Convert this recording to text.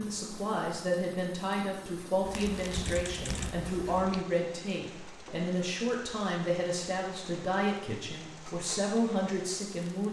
supplies that had been tied up through faulty administration and through Army red tape, and in a short time they had established a diet kitchen for several hundred sick and wounded